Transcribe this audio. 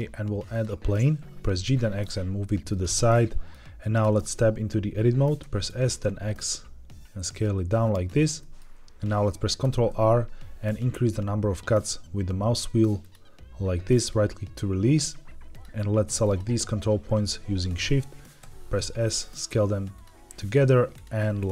and we'll add a plane. Press G then X and move it to the side. And now let's tab into the edit mode, press S then X and scale it down like this. And now let's press Ctrl R and increase the number of cuts with the mouse wheel like this. Right click to release, and let's select these control points using Shift, press S, scale them together, and